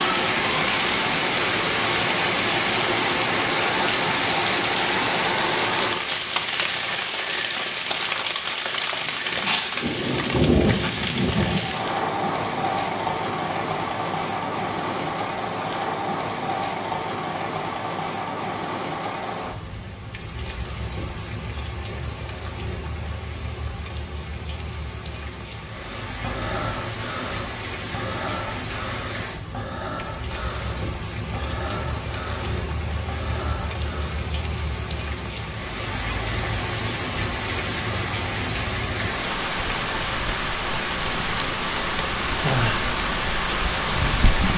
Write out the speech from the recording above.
(no speech)